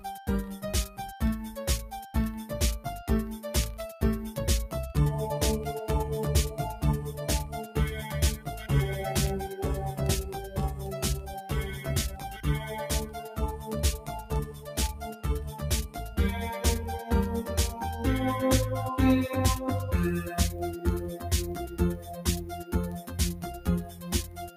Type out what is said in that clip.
(no speech)